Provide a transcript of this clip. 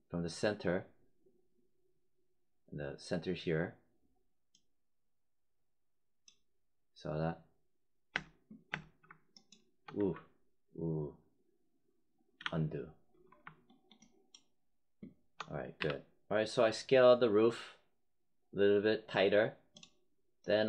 from the center, here. Saw that? Ooh. Undo. Alright, good. Alright, so I scale out the roof a little bit tighter. Then